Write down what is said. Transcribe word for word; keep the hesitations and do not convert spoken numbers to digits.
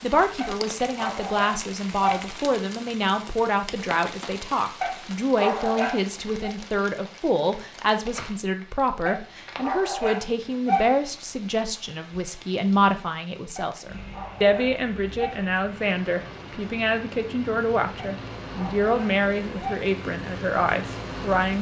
The barkeeper was setting out the glasses and bottle before them, and they now poured out the draught as they talked, Joy filling his to within a third of full, as was considered proper, and Hurstwood taking the barest suggestion of whisky and modifying it with seltzer. Debbie and Bridget and Alexander peeping out of the kitchen door to watch her, and dear old Mary with her apron at her eyes, crying